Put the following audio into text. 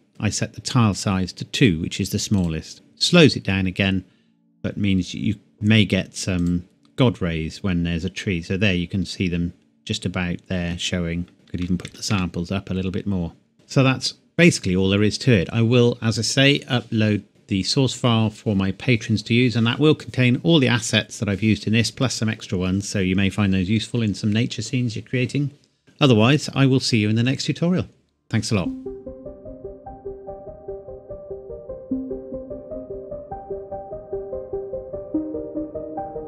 I set the tile size to 2, which is the smallest. Slows it down again, but means you may get some God rays when there's a tree. So there you can see them just about there showing. Could even put the samples up a little bit more. So that's basically all there is to it. I will, as I say, upload the source file for my patrons to use, and that will contain all the assets that I've used in this, plus some extra ones, so you may find those useful in some nature scenes you're creating. Otherwise, I will see you in the next tutorial. Thanks a lot.